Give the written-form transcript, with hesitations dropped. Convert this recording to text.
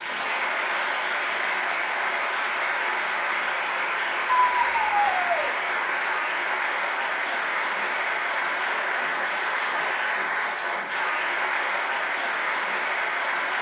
(no speech)